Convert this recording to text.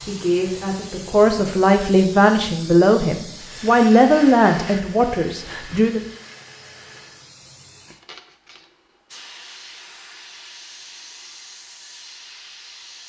He gazed as if the course of life lay vanishing below him, while level land and waters drew the